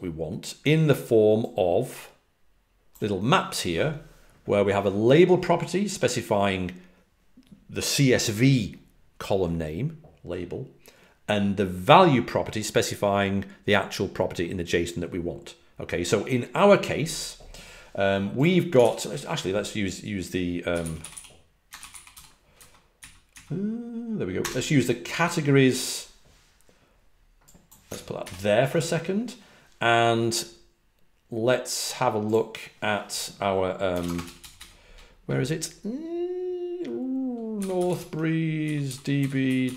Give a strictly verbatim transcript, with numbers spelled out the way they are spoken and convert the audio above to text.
we want in the form of little maps here, where we have a label property specifying the C S V column name, label, and the value property specifying the actual property in the JSON that we want. Okay, so in our case, um, we've got, actually let's use, use the, um, uh, there we go, let's use the categories, let's put that there for a second, and let's have a look at our, um, where is it? North Breeze D B